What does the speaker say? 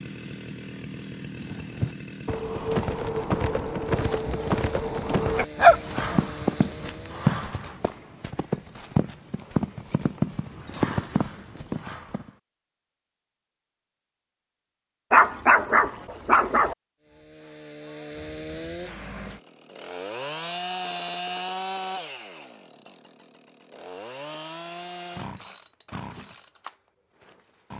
(no speech)